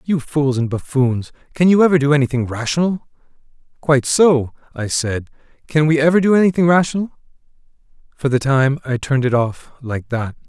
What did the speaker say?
"You fools and buffoons, can you ever do anything rational?" "Quite so," I said. "Can we ever do anything rational?" For the time, I turned it off like that.